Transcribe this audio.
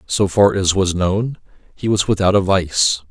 So far as was known, he was without a vice.